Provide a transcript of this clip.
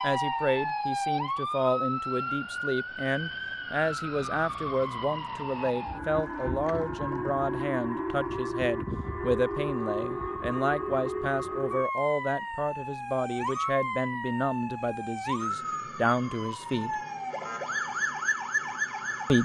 As he prayed, he seemed to fall into a deep sleep, and, as he was afterwards wont to relate, felt a large and broad hand touch his head where the pain lay, and likewise pass over all that part of his body which had been benumbed by the disease, down to his feet.